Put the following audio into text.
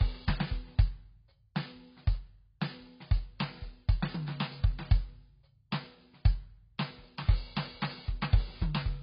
(no speech)